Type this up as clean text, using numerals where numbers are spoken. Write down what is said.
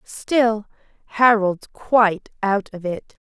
Still, Harold's quite out of it.